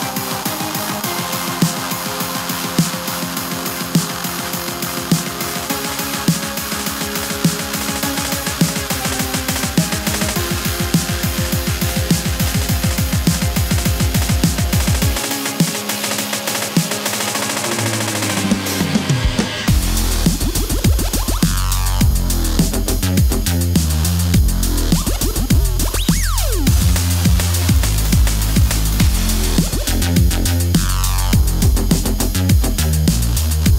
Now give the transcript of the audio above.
(no speech)